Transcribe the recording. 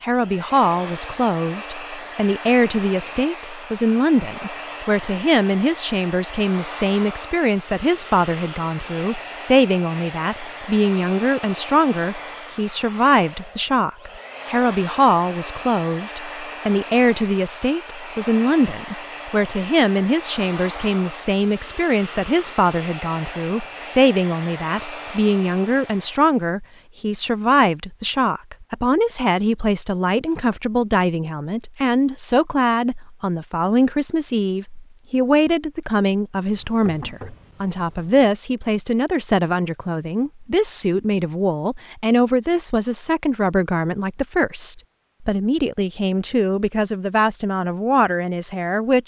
Harrowby Hall was closed, and the heir to the estate was in London, where to him in his chambers came the same experience that his father had gone through, saving only that, being younger and stronger, he survived the shock. Harrowby Hall was closed, and the heir to the estate was in London, where to him in his chambers came the same experience that his father had gone through, saving only that, being younger and stronger, he survived the shock. Upon his head he placed a light and comfortable diving helmet, and, so clad, on the following Christmas Eve, he awaited the coming of his tormentor. On top of this, he placed another set of underclothing, this suit made of wool, and over this was a second rubber garment like the first. But immediately came two because of the vast amount of water in his hair, which,